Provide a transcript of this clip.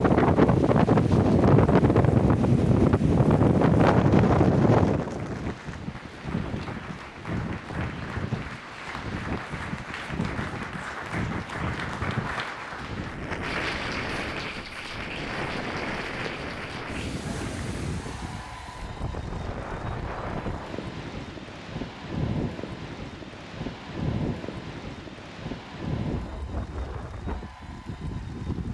(no speech)